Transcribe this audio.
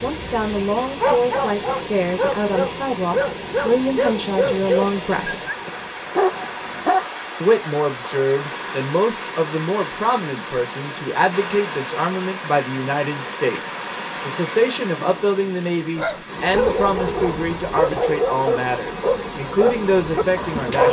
Once down the long 4 flights of stairs and out on the sidewalk, William Henshaw drew a long breath. Whitmore observed that most of the more prominent persons who advocate disarmament by the United States, the cessation of upbuilding the Navy, and the promise to agree to arbitrate all matters, including those affecting our national